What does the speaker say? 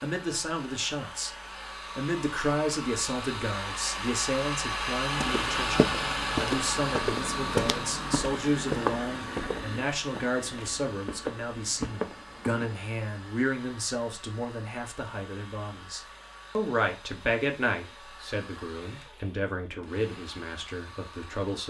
Amid the sound of the shots, amid the cries of the assaulted guards, the assailants had climbed into the trench, at whose summit the youthful guards, soldiers of the line, and National Guards from the suburbs could now be seen, gun in hand, rearing themselves to more than half the height of their bodies. "No right to beg at night," said the groom, endeavoring to rid his master of the troublesome